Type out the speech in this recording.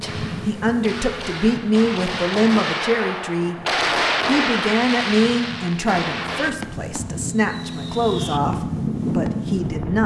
He undertook to beat me with the limb of a cherry tree. He began at me and tried in the first place to snatch my clothes off, but he did not.